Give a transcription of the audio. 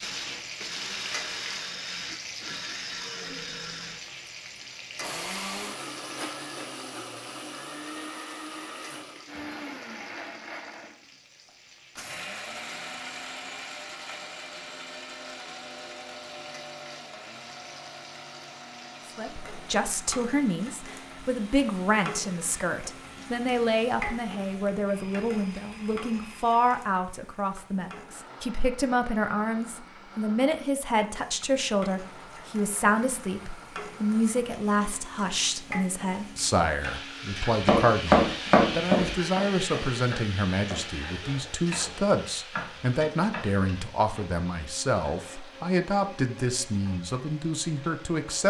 Just to her knees, with a big rent in the skirt. Then they lay up in the hay where there was a little window looking far out across the meadows. She picked him up in her arms, and the minute his head touched her shoulder, he was sound asleep. The music at last hushed in his head. Sire, replied the cardinal, that I was desirous of presenting Her Majesty with these 2 studs, and that not daring to offer them myself, I adopted this means of inducing her to accept